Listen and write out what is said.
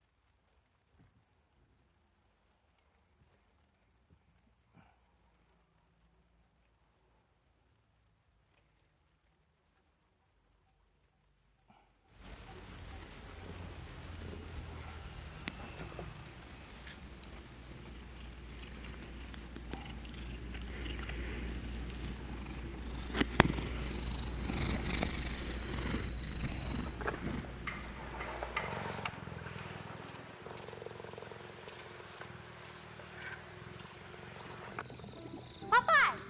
Papai!